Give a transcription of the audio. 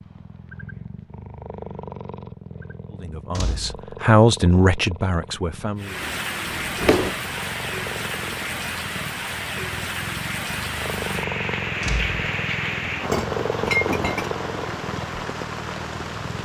Of artists housed in wretched barracks where families.